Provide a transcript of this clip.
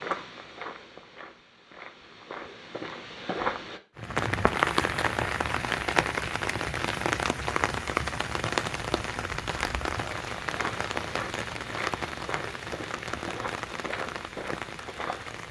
(no speech)